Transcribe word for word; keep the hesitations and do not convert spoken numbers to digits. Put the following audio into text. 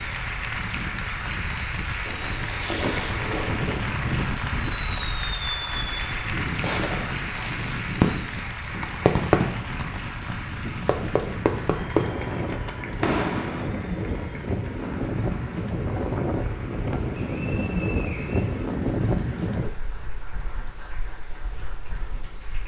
(no speech)